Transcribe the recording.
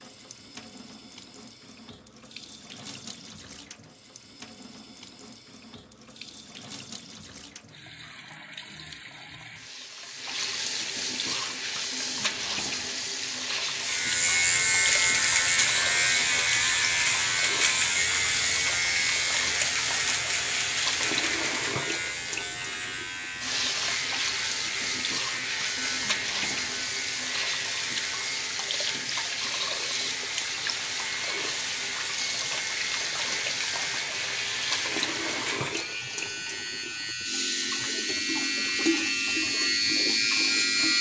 (no speech)